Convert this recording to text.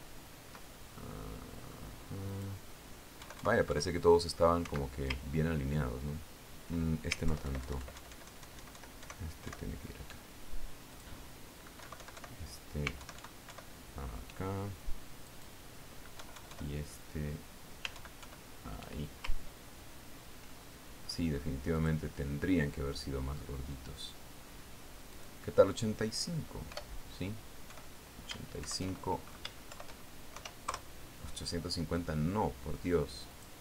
Vaya, parece que todos estaban como que bien alineados, ¿no? Este no tanto. Este tiene que ir acá. Este acá. Y este ahí. Sí, definitivamente tendrían que haber sido más gorditos. ¿Qué tal 85? ¿Sí? 85. 850 no, por Dios.